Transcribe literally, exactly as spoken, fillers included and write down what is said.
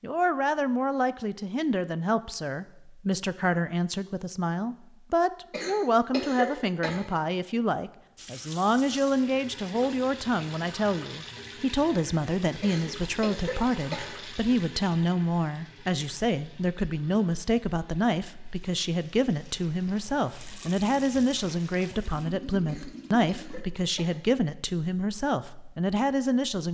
"You're rather more likely to hinder than help, sir," Mister Carter answered with a smile. "But you're welcome to have a finger in the pie if you like, as long as you'll engage to hold your tongue when I tell you." He told his mother that he and his betrothed had parted, but he would tell no more. As you say, there could be no mistake about the knife, because she had given it to him herself, and had had his initials engraved upon it at Plymouth. Knife, because she had given it to him herself, and had had his initials